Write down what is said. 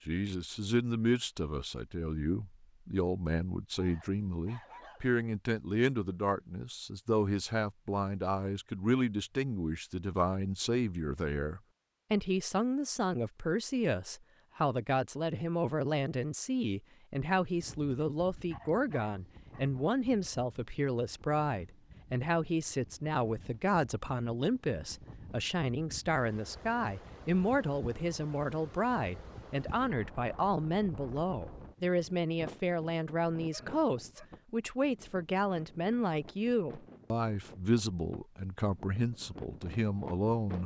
Jesus is in the midst of us, I tell you, the old man would say dreamily, peering intently into the darkness, as though his half-blind eyes could really distinguish the divine Savior there. And he sung the song of Perseus, how the gods led him over land and sea, and how he slew the loathly Gorgon, and won himself a peerless bride, and how he sits now with the gods upon Olympus, a shining star in the sky, immortal with his immortal bride, and honored by all men below. There is many a fair land round these coasts, which waits for gallant men like you. Life visible and comprehensible to him alone.